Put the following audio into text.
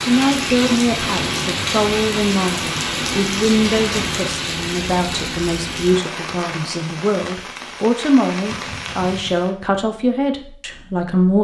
Now build your house of gold and marble, with windows of crystal and about it the most beautiful gardens in the world, or tomorrow I shall cut off your head like a mortal.